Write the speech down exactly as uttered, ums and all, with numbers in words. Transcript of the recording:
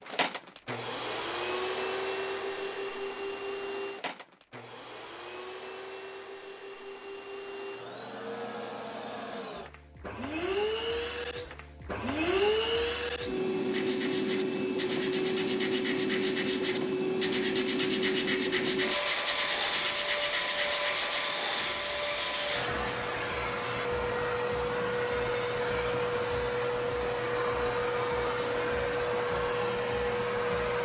(no speech)